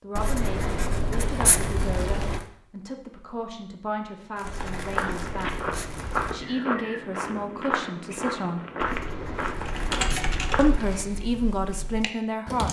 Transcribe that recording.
The robber maid lifted up the Isolde and took the precaution to bind her fast on the reindeer's back. She even gave her a small cushion to sit on. Some persons even got a splinter in their heart